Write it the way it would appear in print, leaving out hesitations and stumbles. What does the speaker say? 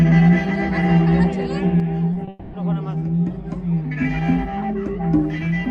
(no speech)